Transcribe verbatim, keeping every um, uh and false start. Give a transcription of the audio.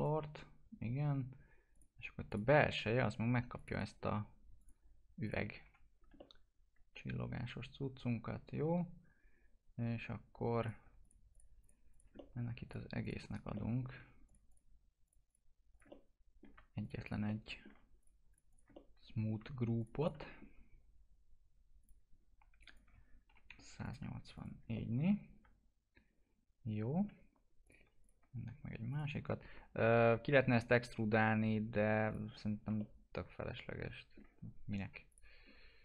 Lort, igen. És akkor itt a belseje, az meg megkapja ezt a üveg csillogásos cuccunkat, jó? És akkor ennek itt az egésznek adunk egyetlen egy smooth groupot. száznyolcvan így. Jó. Ennek meg egy másikat. Uh, ki lehetne ezt extrudálni, de szerintem tök felesleges. Minek?